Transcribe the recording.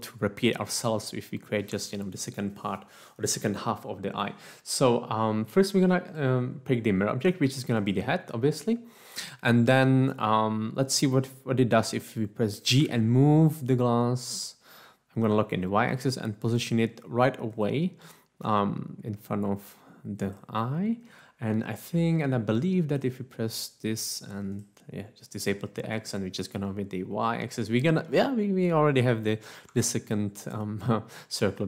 to repeat ourselves if we create just, the second part or the second half of the eye. So first we're gonna pick the mirror object, which is gonna be the head, obviously. And then let's see what it does if we press G and move the glass. I'm gonna look in the y-axis and position it right away in front of the eye. And I think and I believe that if we press this and just disable the X and we're just gonna with the y-axis, we already have the second circle